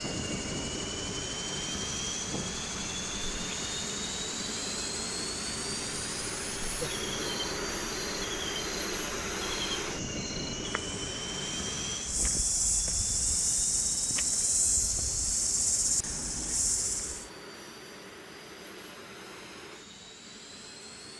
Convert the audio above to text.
(no speech)